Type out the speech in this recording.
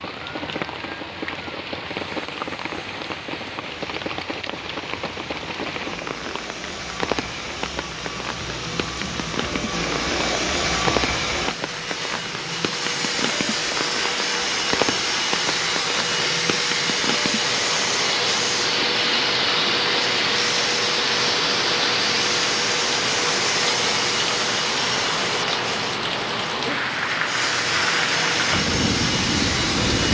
(no speech)